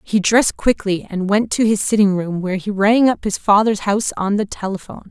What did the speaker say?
He dressed quickly and went to his sitting room, where he rang up his father's house on the telephone.